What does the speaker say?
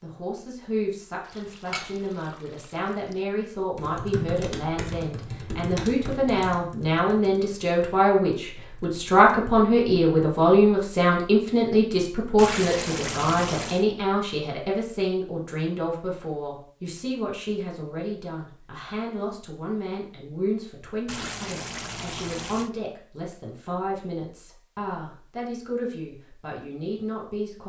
The horse's hoofs sucked and splashed in the mud with a sound that Mary thought might be heard at Land's End, and the hoot of an owl, now and then disturbed by a witch, would strike upon her ear with a volume of sound infinitely disproportionate to the size of any owl she had ever seen or dreamed of before. "You see what she has already done: a hand lost to one man, and wounds for 20 others, and she was on deck less than 5 minutes." "Ah, that is good of you, but you need not be quite